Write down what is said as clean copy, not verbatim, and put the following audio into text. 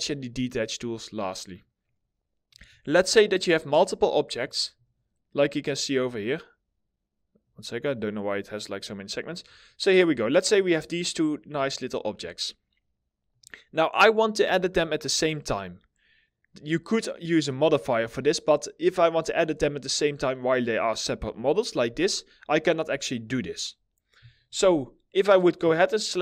the detach tools lastly. Let's say that you have multiple objects, like you can see over here. One second, I don't know why it has like so many segments. So here we go. Let's say we have these two nice little objects. Now I want to edit them at the same time. You could use a modifier for this, but if I want to edit them at the same time while they are separate models like this, I cannot actually do this. So if I would go ahead and select